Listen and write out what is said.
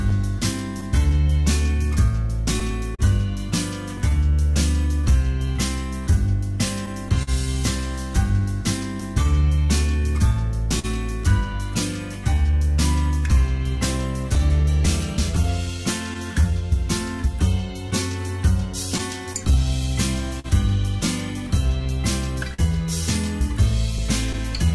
(no speech)